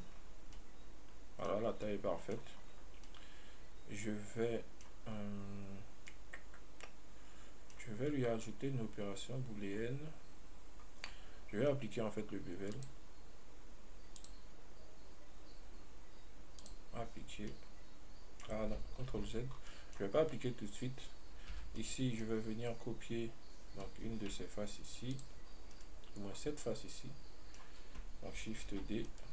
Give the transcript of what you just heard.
Voilà, la taille est parfaite. Je vais lui ajouter une opération booléenne. Je vais appliquer en fait le bevel. Appliquer. Voilà, CTRL Z. Je vais pas appliquer tout de suite. Ici, je vais venir copier donc une de ces faces ici, au moins cette face ici. Donc Shift D.